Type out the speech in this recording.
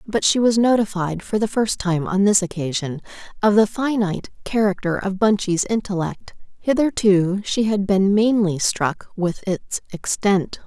but she was notified for the first time on this occasion of the finite character of Bunchy's intellect. Hitherto she had been mainly struck with its extent.